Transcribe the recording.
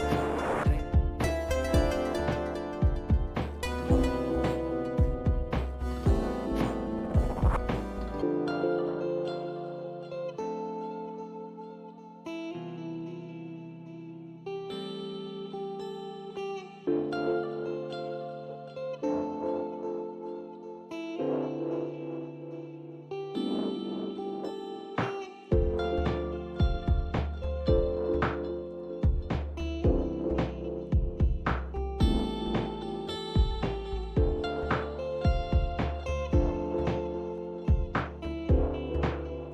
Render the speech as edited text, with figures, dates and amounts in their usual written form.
(no speech)